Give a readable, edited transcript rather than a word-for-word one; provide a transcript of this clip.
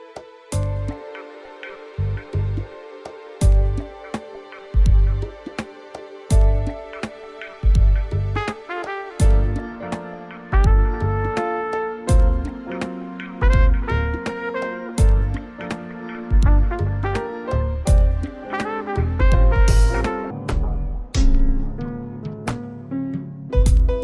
(no speech)